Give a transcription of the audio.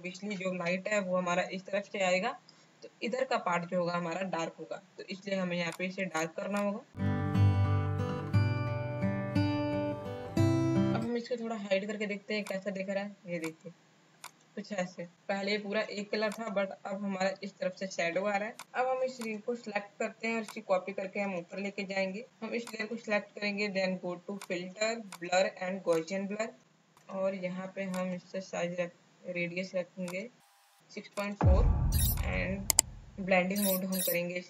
बिजली जो लाइट है वो हमारा इस तरफ से आएगा, तो इधर का पार्ट जो होगा हमारा डार्क होगा, तो इसलिए हमें यहाँ पे इसे डार्क करना होगा। अब हम इसको थोड़ा हाइड करके देखते हैं कैसा दिख रहा है। ये देखिए कुछ ऐसे, पहले पूरा एक कलर था बट अब हमारा इस तरफ से शैडो आ रहा है। अब हम इस रील को सिलेक्ट करते हैं और इसकी कॉपी करके हम ऊपर लेके जाएंगे। हम इस लेयर को सिलेक्ट करेंगे, then go to filter, blur and Gaussian blur, और यहाँ पे हम इससे साइज रेडियस रखेंगे 6.4 एंड ब्लेंडिंग मोड हम करेंगे